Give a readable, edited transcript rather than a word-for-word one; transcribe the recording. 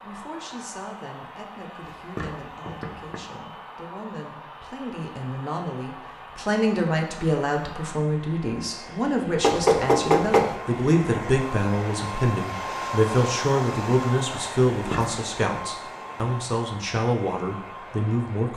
Before she saw them, Edna could hear them in altercation. The woman, plainly an anomaly, claiming the right to be allowed to perform her duties, one of which was to answer the bell. They believed that a big battle was impending, and they felt sure that the wilderness was filled with hostile scouts. Found themselves in shallow water, they moved more